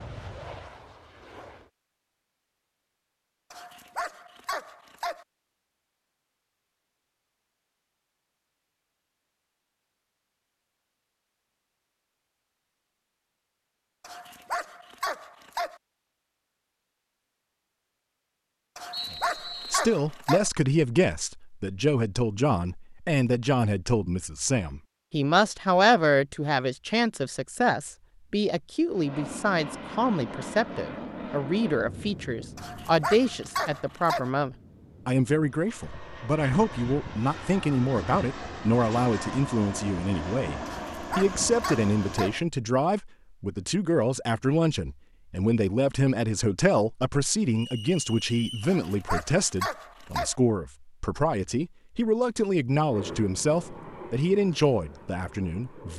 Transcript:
Still, less could he have guessed that Joe had told John, and that John had told Mrs. Sam. He must, however, to have his chance of success, be acutely besides calmly perceptive, a reader of features, audacious at the proper moment. I am very grateful, but I hope you will not think any more about it, nor allow it to influence you in any way. He accepted an invitation to drive with the two girls after luncheon, and when they left him at his hotel, a proceeding against which he vehemently protested on the score of propriety, he reluctantly acknowledged to himself that he had enjoyed the afternoon